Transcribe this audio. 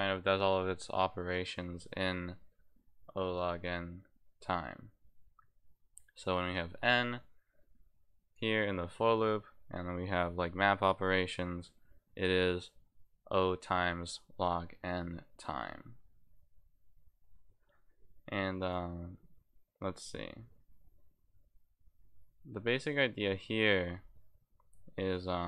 kind of does all of its operations in O log n time. So when we have n here in the for loop, and then we have like map operations, it is O times log n time. And let's see. The basic idea here is